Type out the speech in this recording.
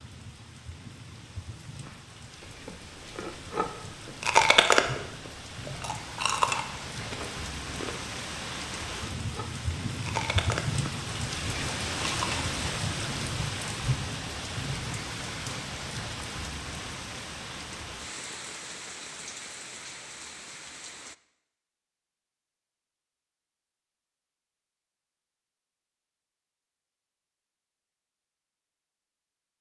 (no speech)